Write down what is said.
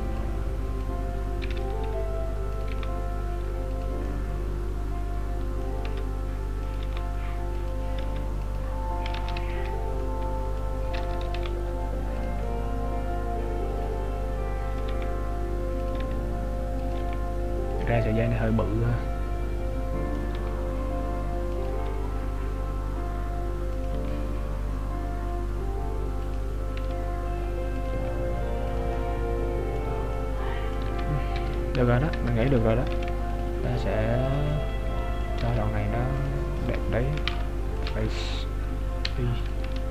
Ra sợi dây này hơi bự ha. Được rồi đó, mình nghĩ được rồi đó. Ta sẽ cho đoạn này nó đẹp đấy. Space